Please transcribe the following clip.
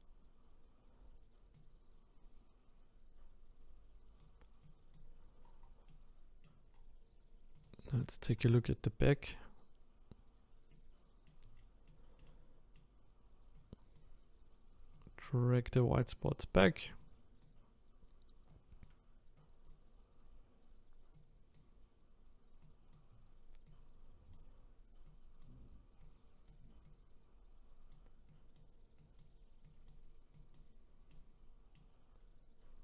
Let's take a look at the back. Drag the white spots back.